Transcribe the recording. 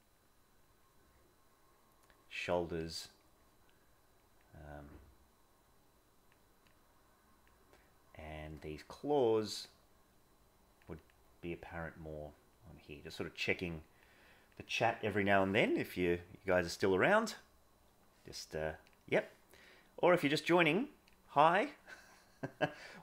shoulders, and these claws would be apparent more on here. Just sort of checking the chat every now and then if you guys are still around. Just yep. Or if you're just joining, hi.